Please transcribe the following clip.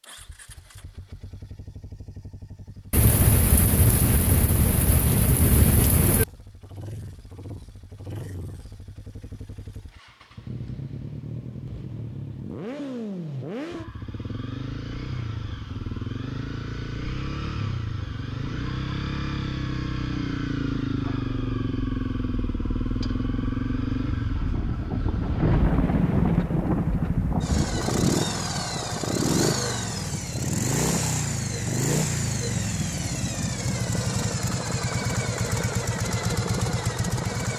(no speech)